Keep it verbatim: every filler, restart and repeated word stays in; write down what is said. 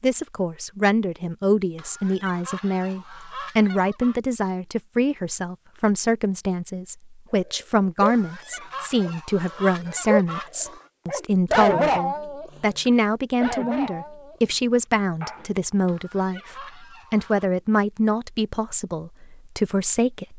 This, of course, rendered him odious in the eyes of Mary, and ripened the desire to free herself from circumstances which from garments seemed to have grown cerements most intolerable, that she now began to wonder if she was bound to this mode of life, and whether it might not be possible to forsake it